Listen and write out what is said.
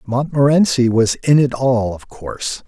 Montmorency was in it all, of course.